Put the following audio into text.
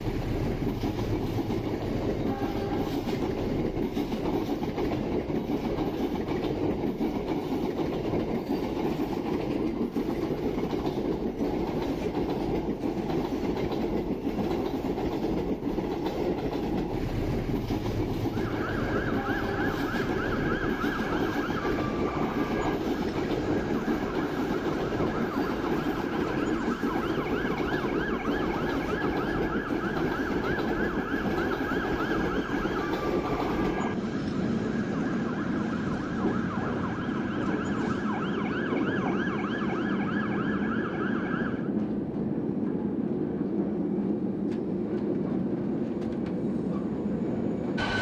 (no speech)